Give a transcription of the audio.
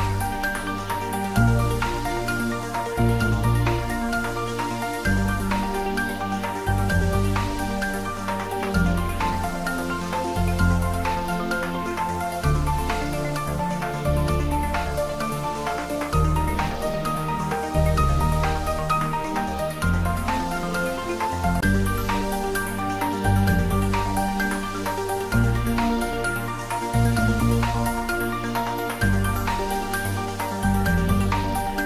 (no speech)